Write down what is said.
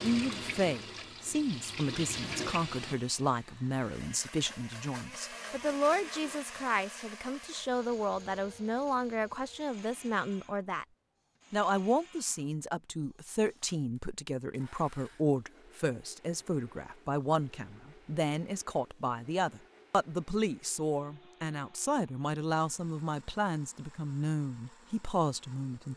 Eve Fay, scenes from a distance, conquered her dislike of Marilyn sufficiently to join us. But the Lord Jesus Christ had come to show the world that it was no longer a question of this mountain or that. Now, I want the scenes up to 13 put together in proper order. First as photographed by one camera, then as caught by the other. But the police or an outsider might allow some of my plans to become known. He paused a moment and